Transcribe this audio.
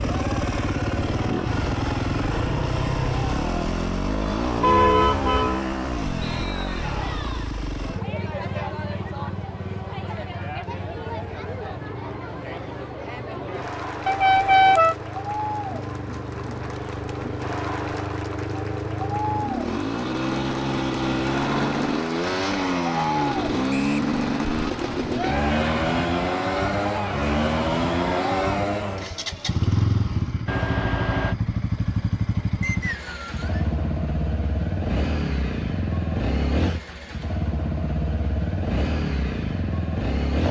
(no speech)